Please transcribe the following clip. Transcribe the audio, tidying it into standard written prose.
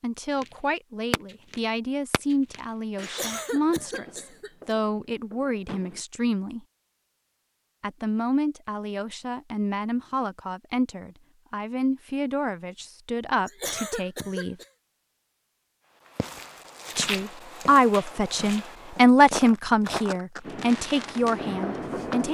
Until quite lately, the idea seemed to Alyosha monstrous, though it worried him extremely. At the moment Alyosha and Madame Holikov entered, Ivan Fyodorovich stood up to take leave. True, I will fetch him, and let him come here, and take your hand, and take